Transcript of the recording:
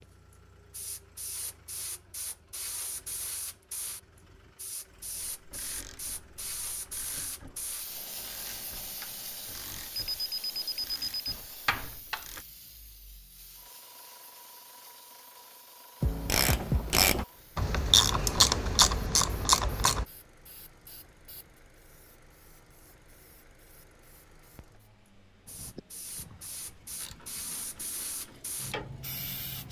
(no speech)